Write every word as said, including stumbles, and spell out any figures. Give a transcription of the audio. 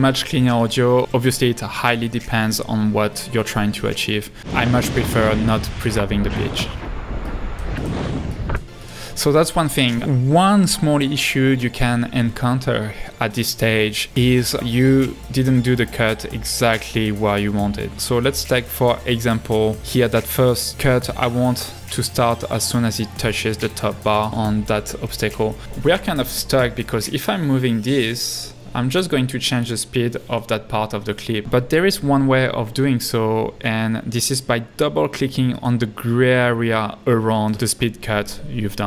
Much cleaner audio. Obviously, it highly depends on what you're trying to achieve. I much prefer not preserving the pitch. So that's one thing. One small issue you can encounter at this stage is you didn't do the cut exactly where you wanted. So let's take, for example, here that first cut I want to start as soon as it touches the top bar on that obstacle. We are kind of stuck because if I'm moving this, I'm just going to change the speed of that part of the clip. But there is one way of doing so, and this is by double clicking on the gray area around the speed cut you've done.